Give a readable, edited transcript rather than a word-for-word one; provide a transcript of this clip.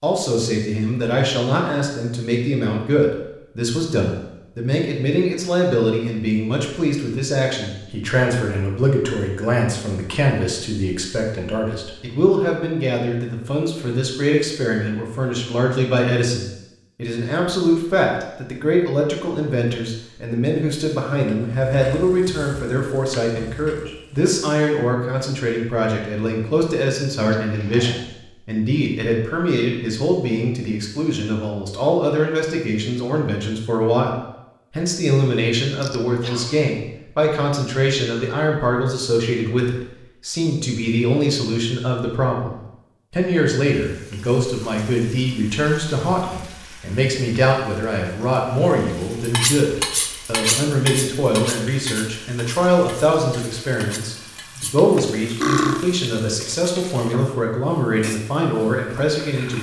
Also say to him that I shall not ask them to make the amount good." This was done. The bank, admitting its liability and being much pleased with this action, he transferred an obligatory glance from the canvas to the expectant artist. It will have been gathered that the funds for this great experiment were furnished largely by Edison. It is an absolute fact that the great electrical inventors and the men who stood behind them have had little return for their foresight and courage. This iron ore concentrating project had lain close to Edison's heart and ambition. Indeed, it had permeated his whole being to the exclusion of almost all other investigations or inventions for a while. Hence the elimination of the worthless game, by concentration of the iron particles associated with it, seemed to be the only solution of the problem. 10 years later, the ghost of my good deed returns to haunt me, and makes me doubt whether I have wrought more evil than good. Of unremitted toil and research, and the trial of thousands of experiments, the goal was reached in completion of a successful formula for agglomerating the fine ore and pressing it into